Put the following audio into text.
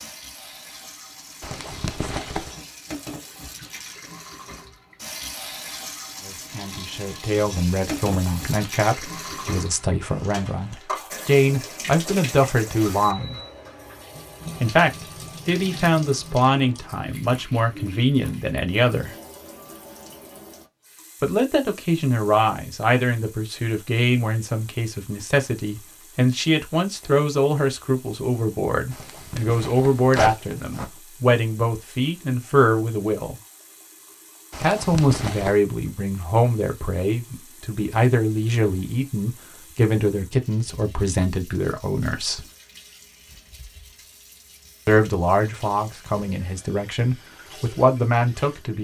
Candy Shirt Tail and Red Filmerlock Nightcap. He was a study for a Rangron. Jane, I've been a duffer too long. In fact, Diddy found the spawning time much more convenient than any other. But let that occasion arise, either in the pursuit of gain or in some case of necessity, and she at once throws all her scruples overboard, and goes overboard after them, wetting both feet and fur with a will. Cats almost invariably bring home their prey to be either leisurely eaten, given to their kittens, or presented to their owners. Observed a large fox coming in his direction, with what the man took to be